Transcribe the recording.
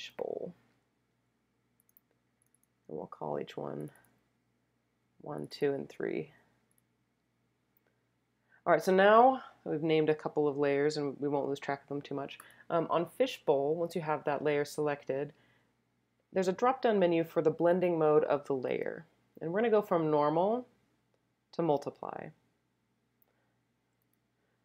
bowl. And we'll call each one 1, 2, and 3. All right, so now we've named a couple of layers and we won't lose track of them too much. On Fishbowl, once you have that layer selected, there's a drop-down menu for the blending mode of the layer. And we're going to go from normal to multiply.